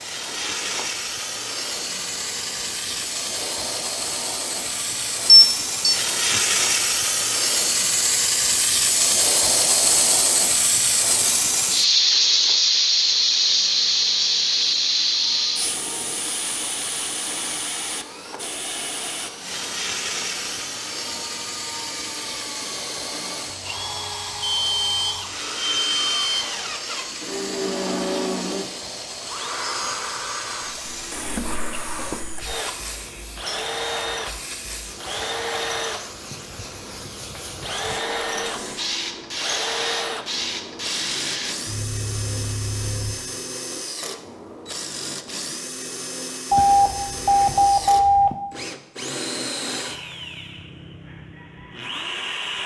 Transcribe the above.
(no speech)